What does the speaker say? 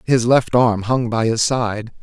His left arm hung by his side,